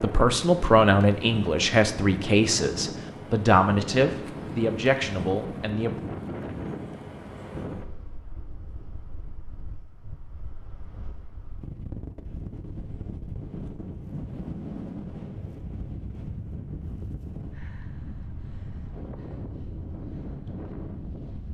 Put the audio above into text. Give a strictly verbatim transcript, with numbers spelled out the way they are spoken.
The personal pronoun in English has three cases: the dominative, the objectionable, and the